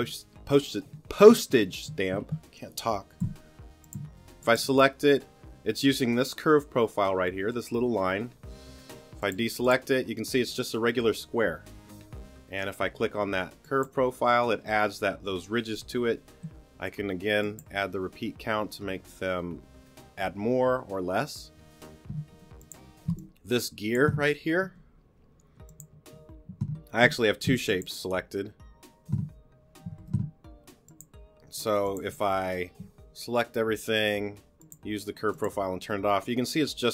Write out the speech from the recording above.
postage stamp. Can't talk. If I select it, it's using this curve profile right here, this little line. If I deselect it, you can see it's just a regular square. And if I click on that curve profile, it adds those ridges to it. I can again add the repeat count to make them add more or less. This gear right here, I actually have two shapes selected. So if I select everything, use the curve profile and turn it off, you can see it's just